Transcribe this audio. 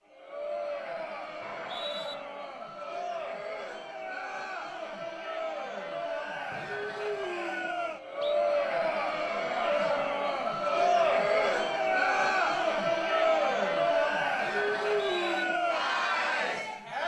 (no speech)